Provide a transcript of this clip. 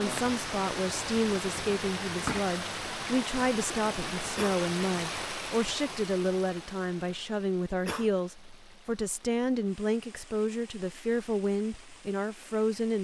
In some spot where steam was escaping through the sludge, we tried to stop it with snow and mud, or shifted a little at a time by shoving with our heels, for to stand in blank exposure to the fearful wind in our frozen and